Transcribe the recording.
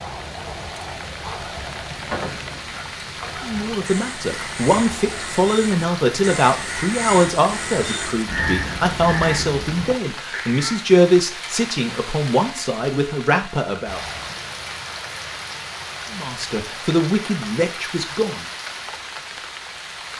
More of the matter. One fit following another, till about 3 hours after, as it proved to be, I found myself in bed, and Mrs. Jervis sitting upon one side with her wrapper about her. Master, for the wicked wretch was gone.